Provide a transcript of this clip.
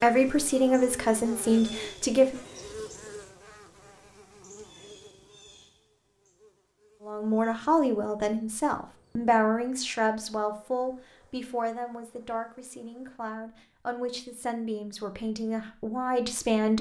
Every proceeding of his cousin seemed to give belonged more to Halliwell than himself. Embowering shrubs, while full before them was the dark receding cloud on which the sunbeams were painting a wide span